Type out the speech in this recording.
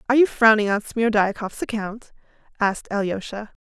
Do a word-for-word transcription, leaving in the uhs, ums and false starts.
"Are you frowning on Smirdiakov's account?" asked Alyosha.